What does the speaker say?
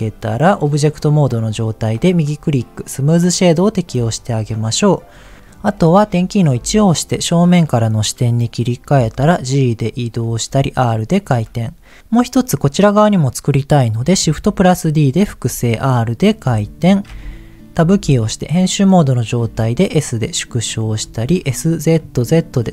けたら、オブジェクトモードの状態で右クリック、スムーズシェードを適用してあげましょう。あとは点キーの1を押して正面からの視点に切り替えたら G で移動したり R で回転。もう一つこちら側にも作りたいので Shift+D で複製 R で回転。タブキーを押して編集モードの状態で S で縮小したり SZZ で